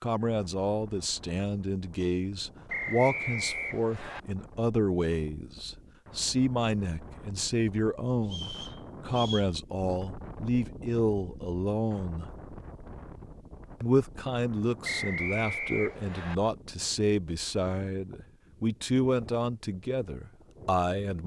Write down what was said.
Comrades all that stand and gaze, walk henceforth in other ways. See my neck and save your own. Comrades all, leave ill alone. With kind looks and laughter and naught to say beside, we two went on together, I and